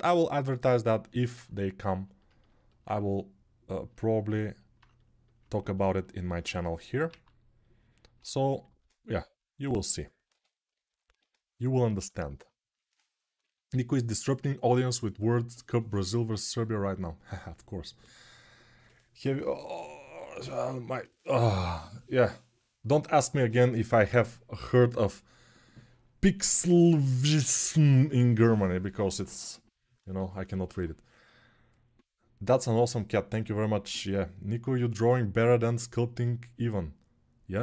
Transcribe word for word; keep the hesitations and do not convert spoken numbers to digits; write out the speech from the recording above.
I will advertise that if they come. I will uh, probably talk about it in my channel here. So yeah, you will see. You will understand. Nico is disrupting audience with World Cup Brazil versus Serbia right now. Of course. Have, oh, my, oh, yeah. Don't ask me again if I have heard of Pixelwissen in Germany, because it's, you know, I cannot read it. That's an awesome cat. Thank you very much. Yeah, Nico, you're drawing better than sculpting even.